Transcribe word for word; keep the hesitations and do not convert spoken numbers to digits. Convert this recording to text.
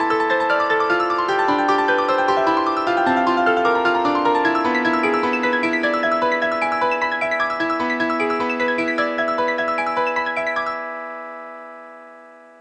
(no speech)